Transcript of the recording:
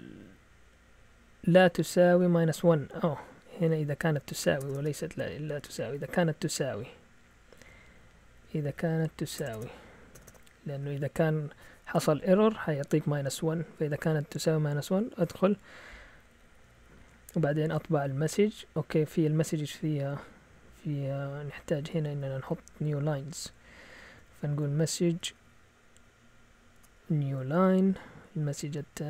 لا تساوي -1. هنا إذا كانت تساوي وليست لا تساوي. إذا كانت تساوي لأنه إذا كان حصل ايرور حيعطيك -1. فإذا كانت تساوي -1 أدخل وبعدين أطبع المسج. أوكي، في المسج فيها نحتاج هنا إننا نحط new lines، فنقول message new line. المسج التالي